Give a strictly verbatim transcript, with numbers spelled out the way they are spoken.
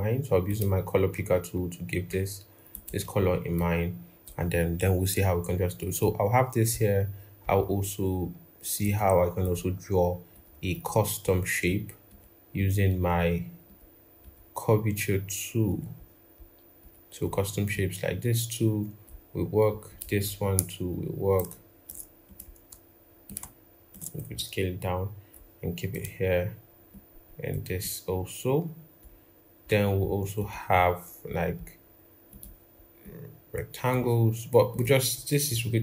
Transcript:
So I'll be using my color picker tool to give this this color in mind, and then then we'll see how we can just do it. So I'll have this here. I'll also see how I can also draw a custom shape using my curvature tool. So custom shapes like this tool will work, this one too will work. We could scale it down and keep it here, and this also. Then we'll also have like rectangles, but we just this is we could